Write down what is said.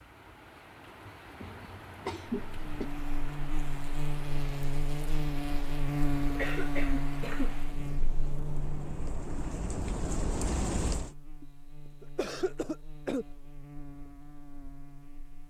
(no speech)